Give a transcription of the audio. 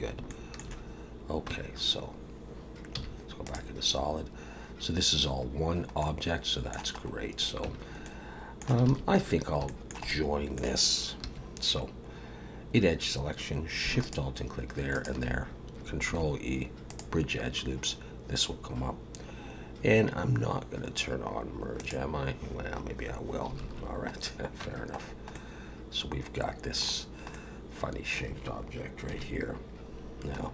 Good. Okay, so let's go back into solid. So this is all one object, so that's great. So I think I'll join this. So 8-edge selection, Shift Alt and click there and there. Control E, bridge edge loops. This will come up. And I'm not going to turn on merge, am I? Well, maybe I will. All right, fair enough. So we've got this funny shaped object right here. Now,